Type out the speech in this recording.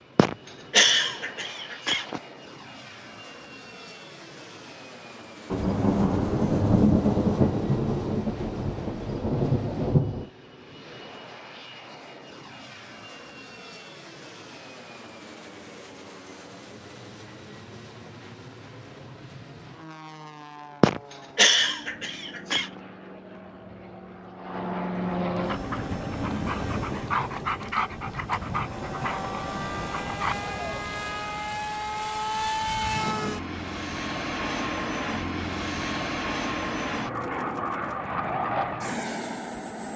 (no speech)